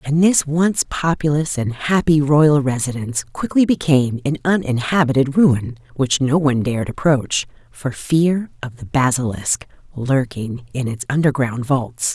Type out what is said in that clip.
and this once populous and happy royal residence quickly became an uninhabited ruin, which no one dared approach, for fear of the basilisk lurking in its underground vaults.